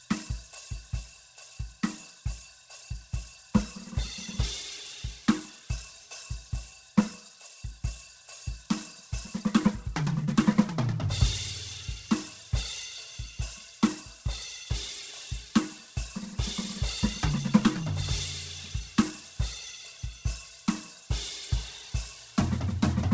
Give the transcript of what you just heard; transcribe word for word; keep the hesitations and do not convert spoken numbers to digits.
(no speech)